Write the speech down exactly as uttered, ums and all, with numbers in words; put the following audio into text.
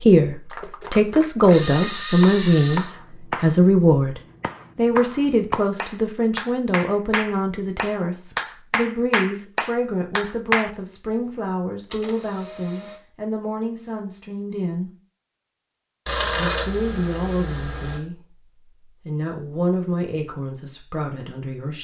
Here, take this gold dust from my wings as a reward." They were seated close to the French window opening onto the terrace. The breeze, fragrant with the breath of spring flowers, blew about them, and the morning sun streamed in. "It's soon be all over with me, and not one of my acorns has sprouted under your